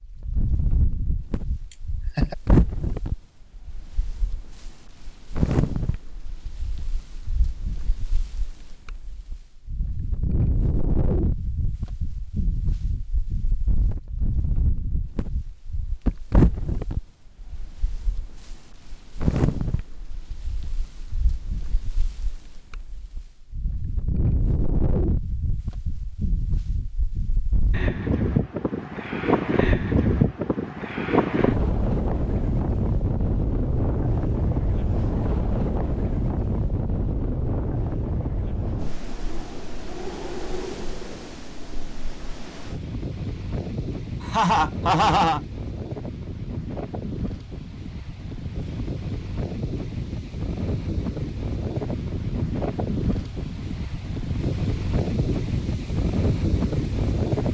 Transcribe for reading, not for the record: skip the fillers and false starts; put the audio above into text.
(no speech)